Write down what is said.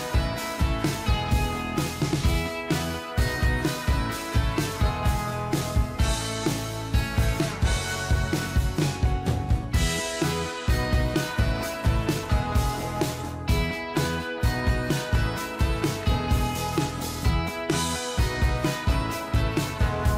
(no speech)